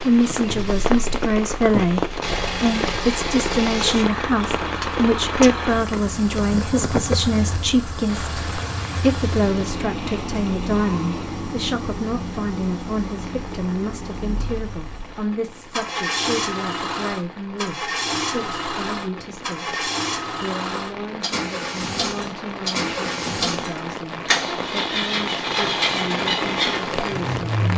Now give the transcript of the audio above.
The messenger was Mr. Gray's valet, and its destination the house in which her father was enjoying his position as chief guest. If the blow was struck to obtain the diamond, the shock of not finding it on his victim must have been terrible. On this subject she'll be like the grave in Ruth, searched by Eustace. There are 999 others, said Rosamond, but I expect you will think it a curious looking